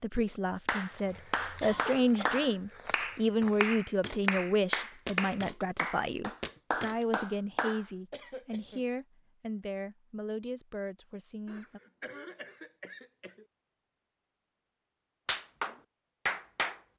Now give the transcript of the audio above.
The priest laughed and said, "A strange dream. Even were you to obtain your wish, it might not gratify you." The sky was again hazy, and here and there melodious birds were singing.